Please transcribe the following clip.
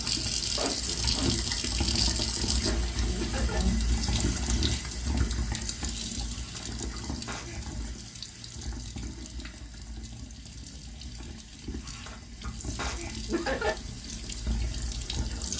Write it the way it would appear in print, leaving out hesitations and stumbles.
(no speech)